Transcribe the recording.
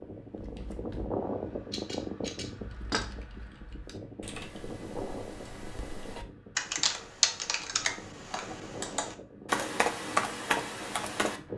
(no speech)